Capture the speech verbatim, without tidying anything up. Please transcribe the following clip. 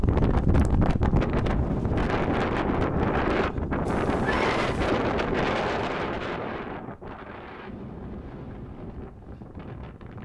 (no speech)